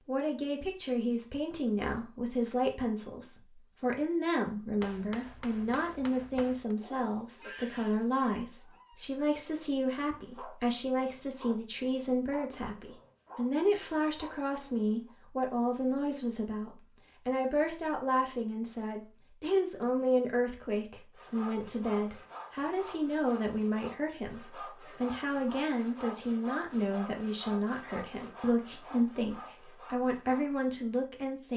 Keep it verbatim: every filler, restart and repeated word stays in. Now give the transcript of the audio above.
What a gay picture he is painting now with his light pencils. For in them, remember, and not in the things themselves, the color lies. She likes to see you happy, as she likes to see the trees and birds happy. And then it flashed across me what all the noise was about, and I burst out laughing and said, "It is only an earthquake," and went to bed. How does he know that we might hurt him? And how again does he not know that we shall not hurt him? Look and think. I want everyone to look and think.